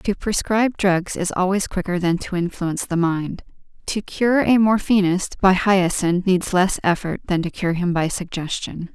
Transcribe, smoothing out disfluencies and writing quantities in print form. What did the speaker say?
To prescribe drugs is always quicker than to influence the mind. To cure a morphinist by hyoscine needs less effort than to cure him by suggestion.